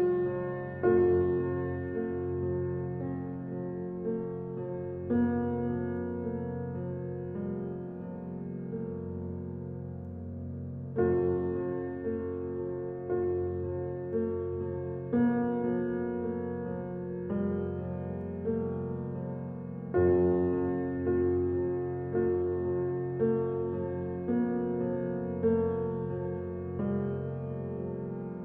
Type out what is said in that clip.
(no speech)